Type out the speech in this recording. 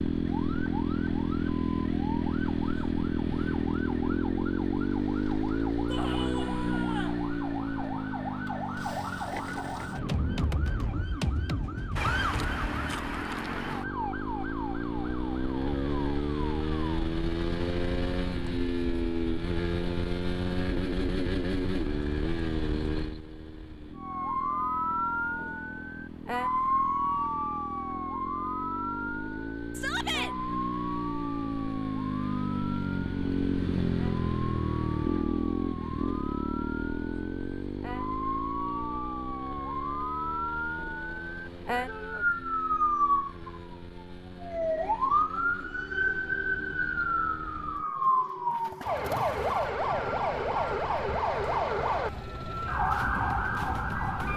Stop it!